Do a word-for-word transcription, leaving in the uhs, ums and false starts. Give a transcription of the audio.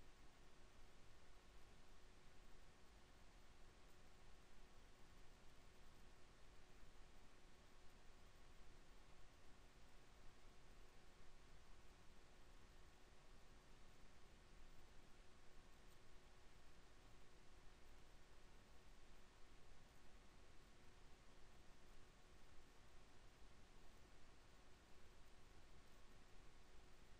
(no speech)